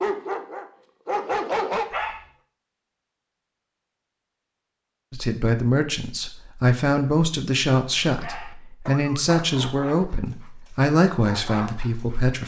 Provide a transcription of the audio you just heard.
Visited by the merchants, I found most of the shops shut, and in such as were open, I likewise found the people petrified.